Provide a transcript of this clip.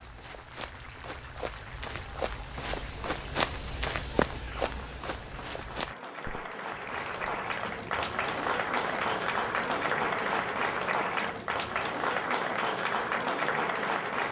(no speech)